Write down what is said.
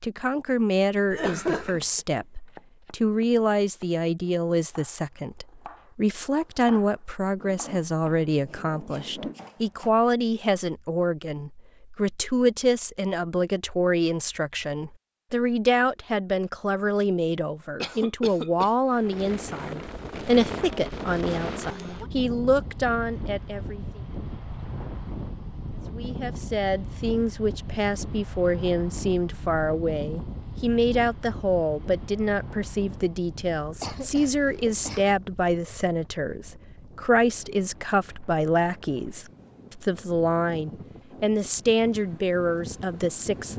To conquer matter is the first step. To realize the ideal is the second. Reflect on what progress has already accomplished. Equality has an organ, gratuitous and obligatory instruction. The redoubt had been cleverly made over into a wall on the inside and a thicket on the outside. He looked on at everything. As we have said, things which passed before him seemed far away. He made out the whole, but did not perceive the details. Caesar is stabbed by the senators. Christ is cuffed by lackeys of the line, and the standard-bearers of the 6th